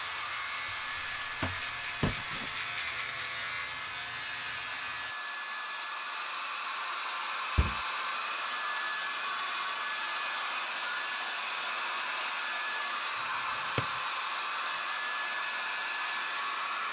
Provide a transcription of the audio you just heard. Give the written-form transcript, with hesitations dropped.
(no speech)